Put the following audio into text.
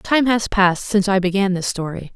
Time has passed since I began this story.